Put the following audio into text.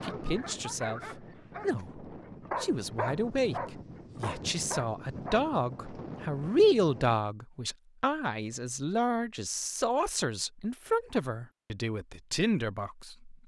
She pinched herself. No, she was wide awake. Yet she saw a dog, a real dog, with eyes as large as saucers in front of her. To do with the tinderbox.